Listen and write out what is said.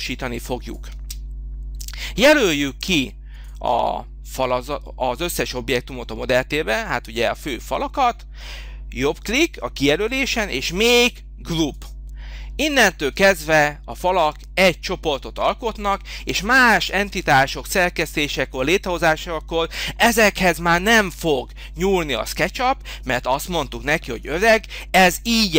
Sítani fogjuk. Jelöljük ki az összes objektumot a modelltérben, hát ugye a fő falakat, jobb klik a kijelölésen, és még group. Innentől kezdve a falak egy csoportot alkotnak, és más entitások szerkesztésekor, létrehozásakor ezekhez már nem fog nyúlni a SketchUp, mert azt mondtuk neki, hogy öreg, ez így